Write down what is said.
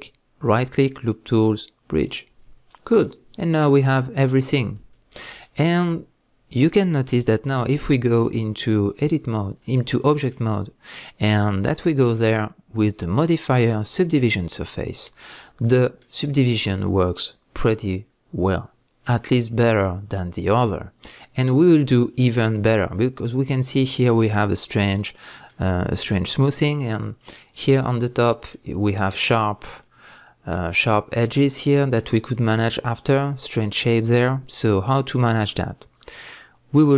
right-click, Loop Tools, Bridge. Good. And now we have everything. And you can notice that now if we go into edit mode, into object mode, and that we go there with the modifier subdivision surface, the subdivision works pretty well, at least better than the other. And we will do even better, because we can see here we have a strange smoothing, and here on the top we have sharp edges here that we could manage after, strange shape there. So how to manage that? We will